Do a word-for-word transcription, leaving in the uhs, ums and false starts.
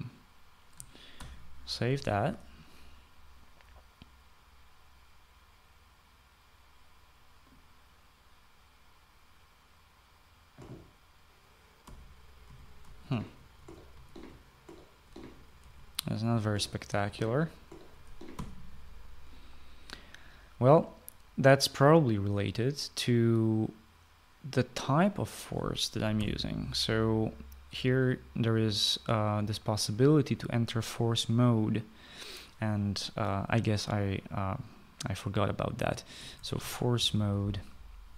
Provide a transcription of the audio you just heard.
Save that. Hmm. That's not very spectacular. Well, that's probably related to the type of force that I'm using. So here there is uh, this possibility to enter force mode, and uh, I guess I uh, I forgot about that. So force mode,